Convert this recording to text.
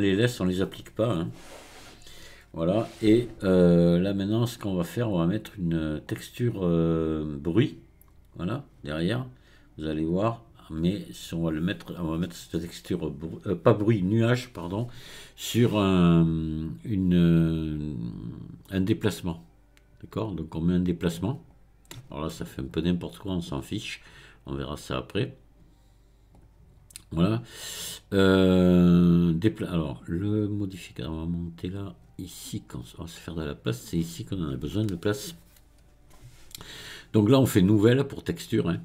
les laisse, on les applique pas. Hein. Voilà. Et là maintenant, ce qu'on va faire, on va mettre une texture bruit. Voilà, derrière. Vous allez voir. Mais si on va mettre cette texture pas bruit, nuage, pardon, sur un déplacement. D'accord? Donc on met un déplacement. Alors là, ça fait un peu n'importe quoi, on s'en fiche. On verra ça après. Voilà. Alors, le modificateur, on va monter là, ici, quand on va se faire de la place. C'est ici qu'on en a besoin de place. Donc là, on fait nouvelle pour texture. Hein.